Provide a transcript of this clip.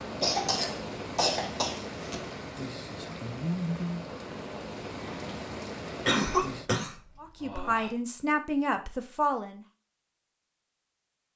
Occupied in snapping up the fallen.